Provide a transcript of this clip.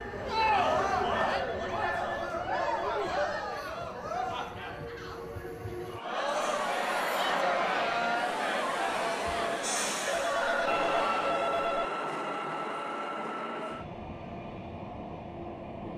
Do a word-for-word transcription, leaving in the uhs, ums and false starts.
(no speech)